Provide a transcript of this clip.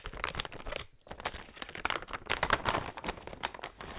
(no speech)